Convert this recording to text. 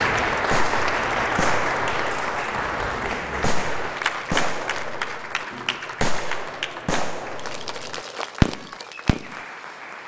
(no speech)